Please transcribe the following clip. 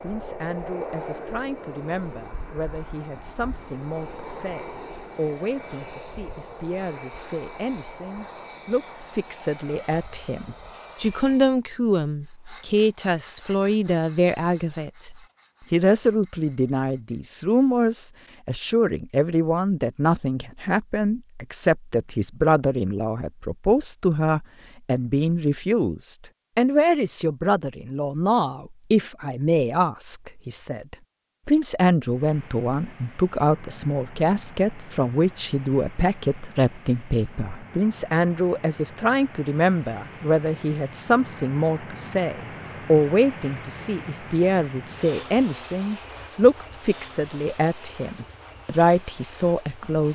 Prince Andrew, as if trying to remember whether he had something more to say, or waiting to see if Pierre would say anything, looked fixedly at him. Jucundum quum, quietas Florida ver agavit. He resolutely denied these rumors, assuring everyone that nothing had happened except that his brother-in-law had proposed to her and been refused. "And where is your brother-in-law now, if I may ask?" he said. Prince Andrew went to one and took out a small casket from which he drew a packet wrapped in paper. Prince Andrew, as if trying to remember whether he had something more to say, or waiting to see if Pierre would say anything, looked fixedly at him. Right, he saw a closed